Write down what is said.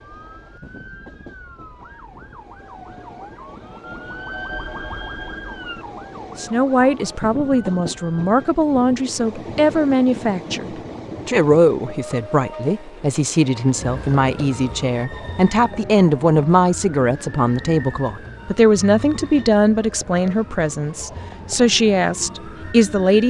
Snow White is probably the most remarkable laundry soap ever manufactured. "True," he said brightly, as he seated himself in my easy chair and tapped the end of one of my cigarettes upon the tablecloth. But there was nothing to be done but explain her presence, so she asked, "Is the lady